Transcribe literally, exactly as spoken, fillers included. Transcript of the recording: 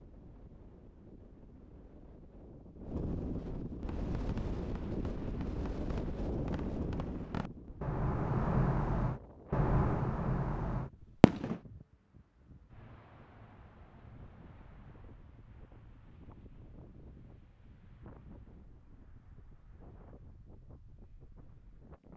(no speech)